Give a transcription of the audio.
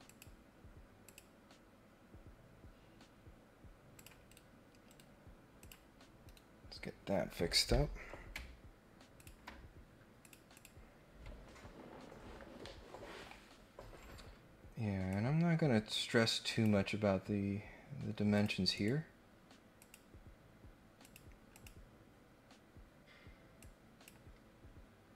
Let's get that fixed up. Yeah, and I'm not going to stress too much about the dimensions here.